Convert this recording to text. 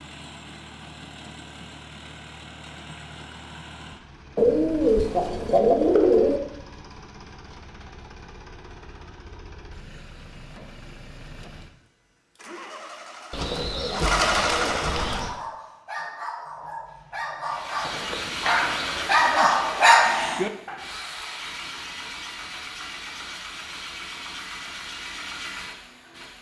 (no speech)